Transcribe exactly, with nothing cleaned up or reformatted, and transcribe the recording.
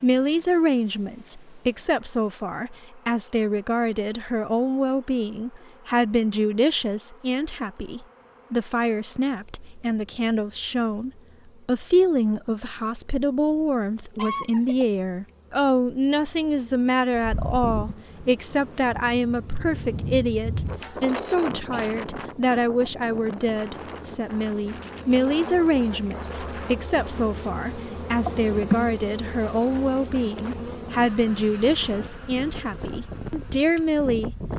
Milly's arrangements, except so far as they regarded her own well-being, had been judicious and happy. The fire snapped and the candles shone. A feeling of hospitable warmth was in the air. "Oh, nothing is the matter at all, except that I am a perfect idiot, and so tired that I wish I were dead," said Milly. Milly's arrangements, except so far as they regarded her own well-being, had been judicious and happy. "Dear Milly,